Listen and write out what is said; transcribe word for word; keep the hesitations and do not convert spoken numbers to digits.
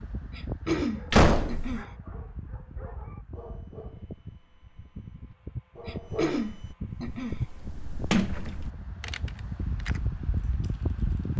(no speech)